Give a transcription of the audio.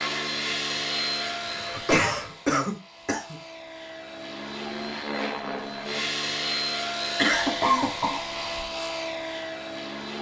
(no speech)